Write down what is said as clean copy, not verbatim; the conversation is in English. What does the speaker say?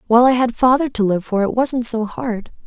While I had father to live for, it wasn't so hard.